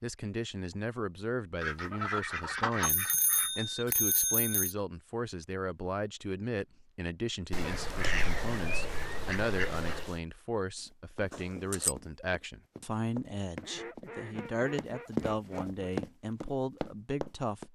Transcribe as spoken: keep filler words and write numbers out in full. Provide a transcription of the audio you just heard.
This condition is never observed by the universal historians, and so to explain the resultant forces they are obliged to admit, in addition to the insufficient components, another unexplained force affecting the resultant action. Fine edge. He darted at the dove one day and pulled a big tough